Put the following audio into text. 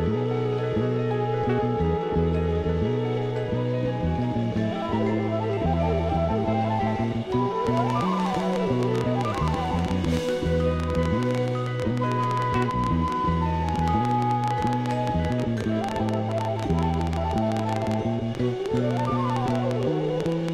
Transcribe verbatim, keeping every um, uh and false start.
(no speech)